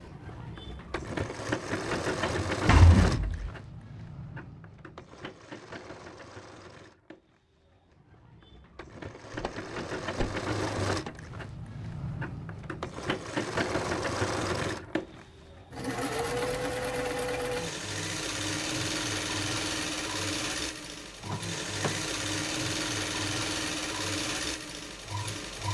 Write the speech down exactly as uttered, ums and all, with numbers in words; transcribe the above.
(no speech)